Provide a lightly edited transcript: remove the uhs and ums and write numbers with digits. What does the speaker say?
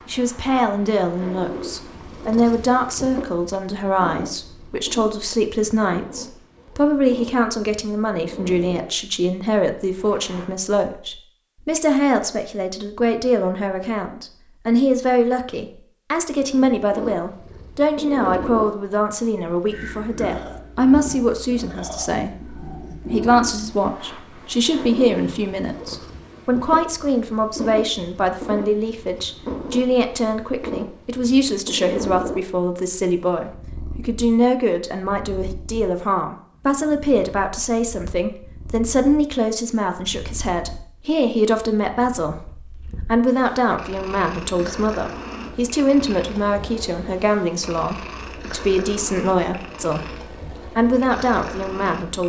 She was pale and ill in looks, and there were dark circles under her eyes, which told of sleepless nights. Probably he counted on getting the money from Juliet should she inherit the fortune of Miss Loach. Mr. Hale speculated a great deal on her account, and he is very lucky. As to getting money by the will, don't you know I quarrelled with Aunt Selina a week before her death? I must see what Susan has to say. He glanced at his watch. She should be here in a few minutes. When quite screened from observation by the friendly leafage, Juliet turned quickly. It was useless to show his wrath before this silly boy, who could do no good and might do a deal of harm. Basil appeared about to say something, then suddenly closed his mouth and shook his head. Here he had often met Basil, and without doubt the young man had told his mother. He's too intimate with Mariquita and her gambling salon to be a decent lawyer, and without doubt the young man had told